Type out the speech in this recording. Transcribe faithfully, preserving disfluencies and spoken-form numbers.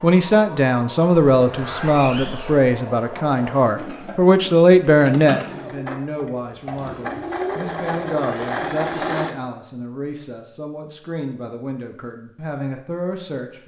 When he sat down, some of the relatives smiled at the phrase about a kind heart, for which the late baronet had been in no wise remarkable. Miss Fanny Darby sat beside Alice in a recess somewhat screened by the window curtain, having a thorough search